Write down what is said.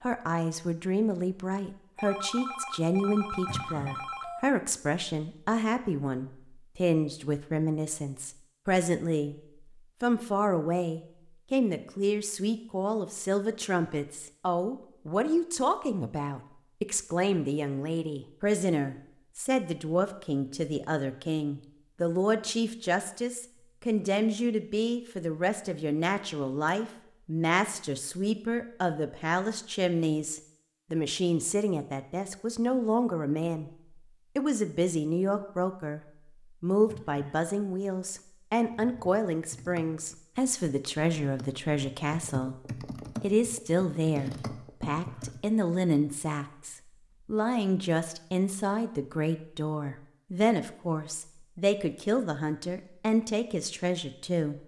Her eyes were dreamily bright, her cheeks genuine peach blood, her expression a happy one, tinged with reminiscence. Presently, from far away, came the clear, sweet call of silver trumpets. "Oh, what are you talking about?" exclaimed the young lady. "Prisoner," said the Dwarf King to the other king, "the Lord Chief Justice condemns you to be, for the rest of your natural life, Master Sweeper of the palace chimneys." The machine sitting at that desk was no longer a man. It was a busy New York broker, moved by buzzing wheels and uncoiling springs. As for the treasure of the treasure castle, it is still there, packed in the linen sacks, lying just inside the great door. Then, of course, they could kill the hunter and take his treasure too.